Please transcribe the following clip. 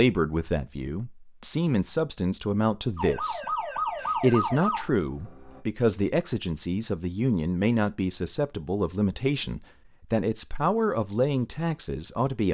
labored with that view, seem in substance to amount to this. It is not true, because the exigencies of the Union may not be susceptible of limitation, that its power of laying taxes ought to be